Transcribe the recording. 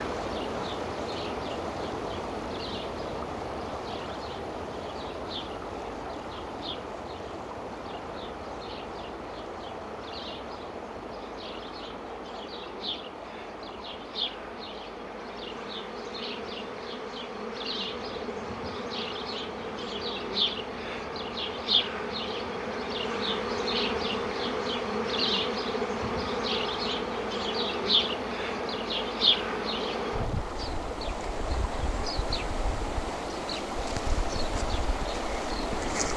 (no speech)